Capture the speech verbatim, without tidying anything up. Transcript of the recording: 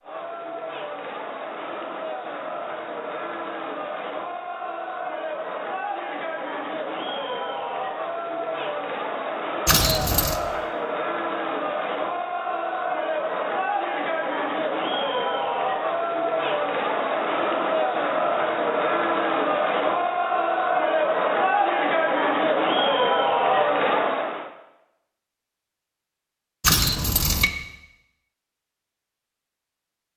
(no speech)